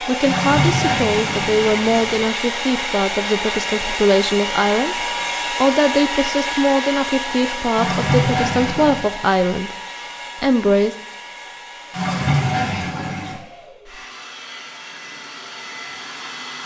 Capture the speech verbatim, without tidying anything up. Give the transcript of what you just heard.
We can hardly suppose that they were more than a fiftieth part of the Protestant population of Ireland, or that they possessed more than a fiftieth part of the Protestant wealth of Ireland, embraced